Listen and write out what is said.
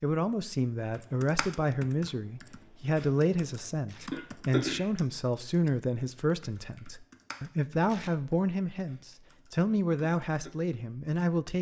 It would almost seem that, arrested by her misery, he had delayed his ascent, and shown himself sooner than his first intent. If thou have borne him hence, tell me where thou hast laid him, and I will take